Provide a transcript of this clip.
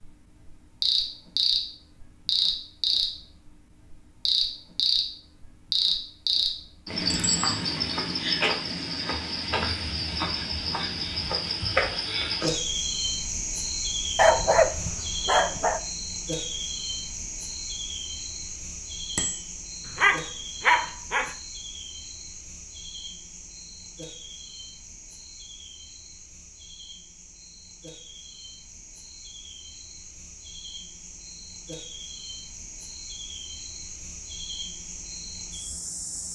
(no speech)